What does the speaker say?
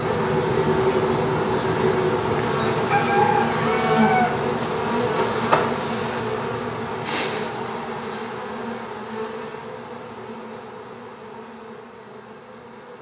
(no speech)